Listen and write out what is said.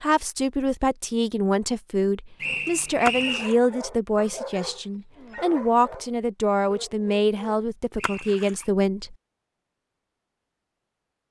Half stupid with fatigue and want of food, Mr. Evans yielded to the boy's suggestion and walked into the door which the maid held with difficulty against the wind.